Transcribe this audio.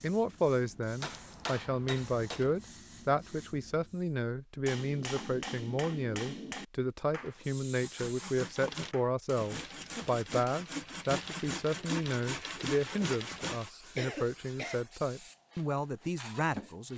In what follows, then, I shall mean by good that which we certainly know to be a means of approaching more nearly to the type of human nature which we have set before ourselves; by bad, that which we certainly know to be a hindrance to us in approaching the said type. Well, that these radicals, as